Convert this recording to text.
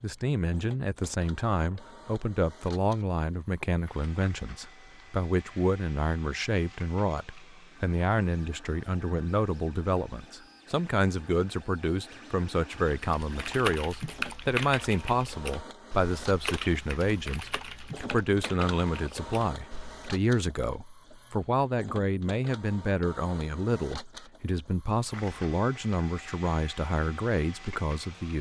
The steam engine, at the same time, opened up the long line of mechanical inventions, by which wood and iron were shaped and wrought, and the iron industry underwent notable developments. Some kinds of goods are produced from such very common materials that it might seem possible, by the substitution of agents, to produce an unlimited supply. Years ago, for while that grade may have been bettered only a little, it has been possible for large numbers to rise to higher grades because of the use